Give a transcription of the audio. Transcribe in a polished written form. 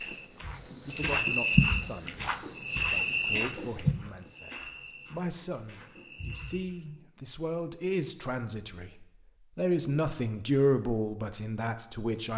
He forgot not his son, but called for him and said, My son, you see, this world is transitory. There is nothing durable but in that to which I